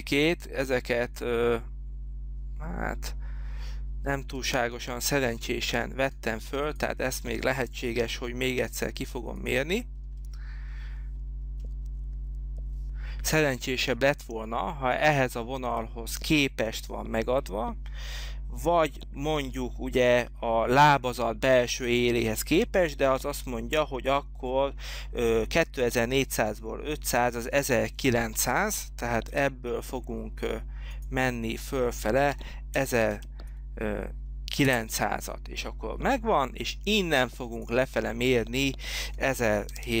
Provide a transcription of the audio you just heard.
ezeket hát nem túlságosan szerencsésen vettem föl, tehát ezt még lehetséges, hogy még egyszer ki fogom mérni. Szerencsésebb lett volna, ha ehhez a vonalhoz képest van megadva, vagy mondjuk ugye a lábazat belső éréhez képest, de az azt mondja, hogy akkor 2400-ból 500 az 1900, tehát ebből fogunk menni fölfele 1900-at, és akkor megvan, és innen fogunk lefele mérni 1700.